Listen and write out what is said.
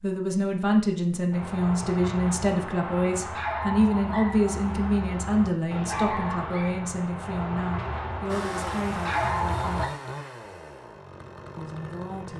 though there was no advantage in sending Fion's division instead of Claparède's, and even an obvious inconvenience and delay in stopping Claparède and sending Fion now. The order was carried out by the